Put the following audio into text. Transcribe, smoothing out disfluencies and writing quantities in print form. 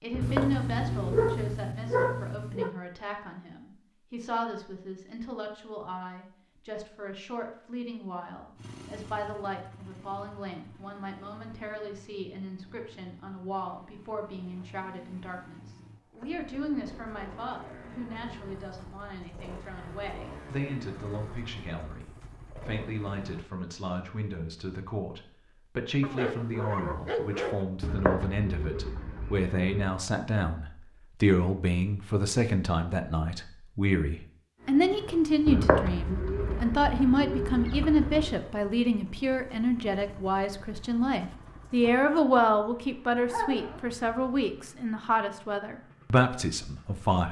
It had been no Vestal who chose that missile for opening her attack on him. He saw this with his intellectual eye, just for a short, fleeting while, as by the light of a falling lamp one might momentarily see an inscription on a wall before being enshrouded in darkness. "We are doing this for my father, who naturally doesn't want anything thrown away." They entered the long picture gallery, faintly lighted from its large windows to the court, but chiefly from the oriel which formed the northern end of it, where they now sat down, the Earl being, for the second time that night, weary. And then he continued to dream, and thought he might become even a bishop by leading a pure, energetic, wise Christian life. The air of a well will keep butter sweet for several weeks in the hottest weather. Baptism of fire.